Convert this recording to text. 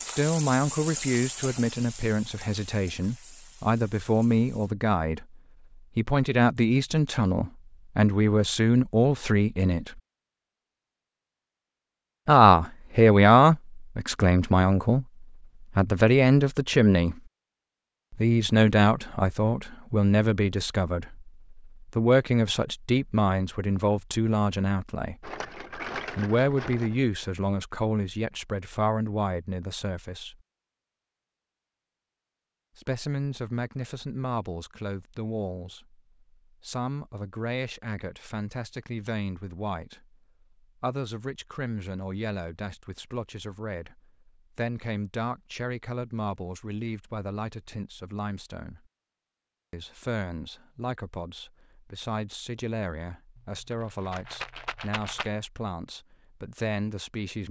Still my uncle refused to admit an appearance of hesitation, either before me or the guide. He pointed out the eastern tunnel, and we were soon all three in it. "Ah, here we are!" exclaimed my uncle. "At the very end of the chimney. These, no doubt, I thought, will never be discovered. The working of such deep mines would involve too large an outlay. And where would be the use as long as coal is yet spread far and wide near the surface?" Specimens of magnificent marbles clothed the walls, some of a greyish agate fantastically veined with white, others of rich crimson or yellow dashed with splotches of red. Then came dark cherry-coloured marbles relieved by the lighter tints of limestone. Ferns, lycopods, besides sigillaria, asterophilites, now scarce plants, but then the species